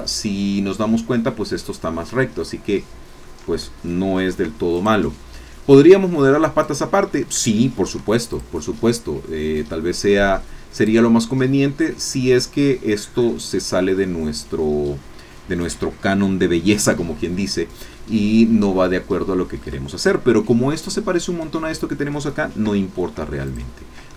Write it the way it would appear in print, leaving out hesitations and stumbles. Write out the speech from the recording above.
si nos damos cuenta, pues esto está más recto, así que pues no es del todo malo. ¿Podríamos modelar las patas aparte? Sí, por supuesto, tal vez sería lo más conveniente si es que esto se sale de nuestro canon de belleza, como quien dice, y no va de acuerdo a lo que queremos hacer. Pero como esto se parece un montón a esto que tenemos acá, no importa realmente.